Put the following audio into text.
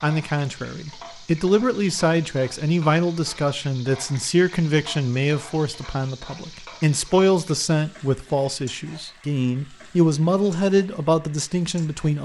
On the contrary, it deliberately sidetracks any vital discussion that sincere conviction may have forced upon the public, and spoils the scent with false issues. Gain, it was muddle-headed about the distinction between